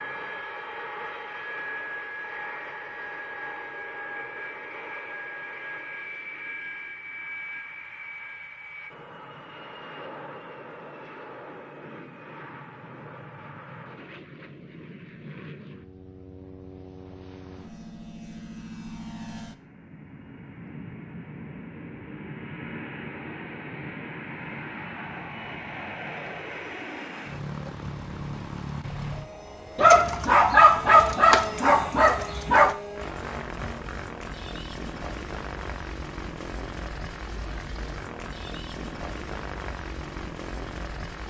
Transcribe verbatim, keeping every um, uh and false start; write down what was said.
(no speech)